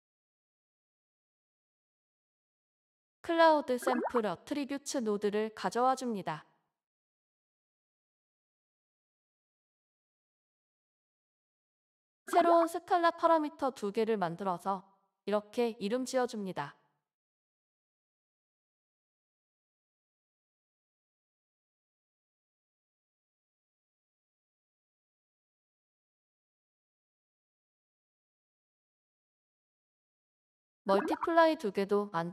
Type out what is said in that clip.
클라우드 샘플 어트리뷰츠 노드를 가져와 줍니다. 새로운 스칼라 파라미터 2개를 만들어서 이렇게 이름 지어줍니다. 멀티플라이 2개도